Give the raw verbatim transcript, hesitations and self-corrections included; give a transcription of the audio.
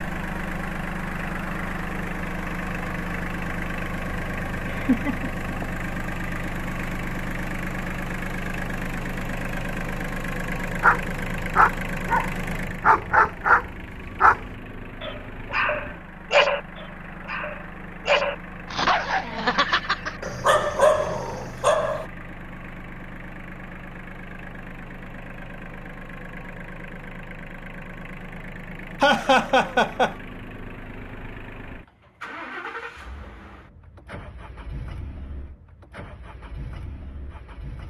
(no speech)